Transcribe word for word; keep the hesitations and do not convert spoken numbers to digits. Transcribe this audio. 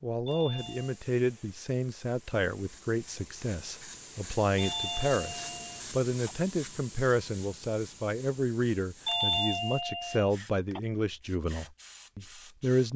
Boileau had imitated the same satire with great success, applying it to Paris, but an attentive comparison will satisfy every reader that he is much excelled by the English Juvenal. There is